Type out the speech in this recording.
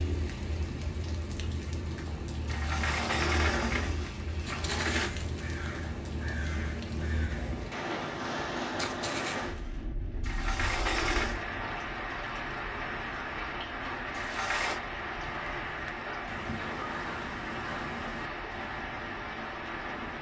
(no speech)